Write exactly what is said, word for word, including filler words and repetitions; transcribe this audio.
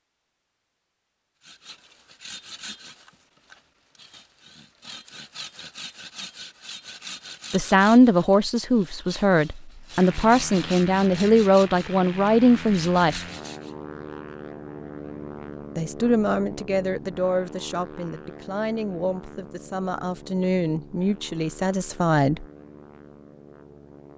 The sound of a horse's hoofs was heard, and the parson came down the hilly road like one riding for his life. They stood a moment together at the door of the shop in the declining warmth of the summer afternoon, mutually satisfied.